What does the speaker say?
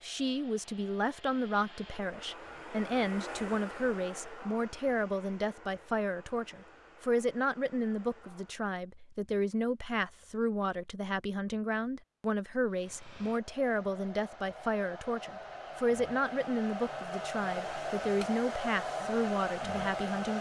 She was to be left on the rock to perish, an end to one of her race more terrible than death by fire or torture. For is it not written in the book of the tribe that there is no path through water to the happy hunting ground? One of her race more terrible than death by fire or torture. For is it not written in the book of the tribe that there is no path through water to the happy hunting ground?